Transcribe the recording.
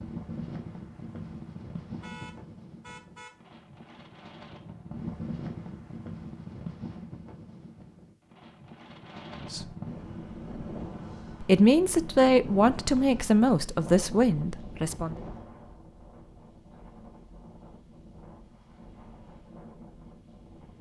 It means that they want to make the most of this wind, responded.